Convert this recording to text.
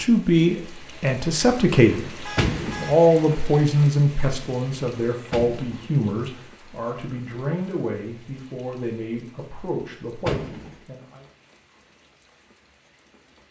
to be antisepticated. All the poisons and pestilence of their faulty humors are to be drained away before they may approach the white.